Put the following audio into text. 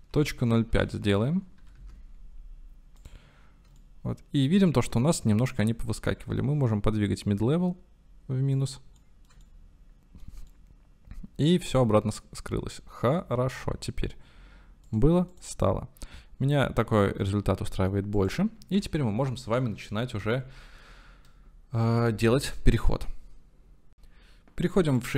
Точка 0,5 сделаем. Вот. И видим то, что у нас немножко они повыскакивали. Мы можем подвигать mid-level в минус. И все обратно скрылось. Хорошо. Теперь было, стало. Меня такой результат устраивает больше. И теперь мы можем с вами начинать уже делать переход. Переходим в